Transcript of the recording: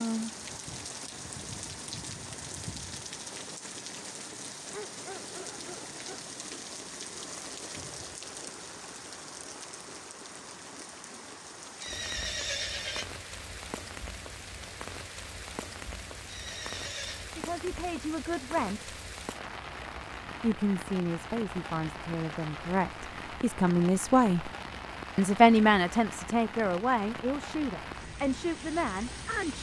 Because he paid you a good rent? You can see in his face he finds the tale of them correct. He's coming this way. And if any man attempts to take her away, he'll shoot her. And shoot the man, and